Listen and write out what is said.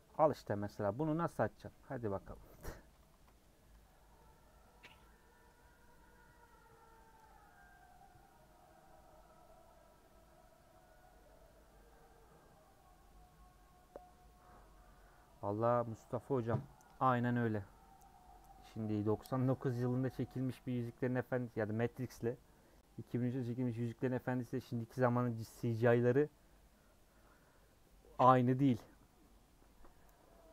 Al işte mesela bunu nasıl açacağım? Hadi bakalım. Vallahi Mustafa hocam aynen öyle. Şimdi 99 yılında çekilmiş bir Yüzüklerin Efendisi ya da Matrix'le 2003'te çekilmiş Yüzüklerin Efendisi şimdiki zamanın CGI'ları aynı değil.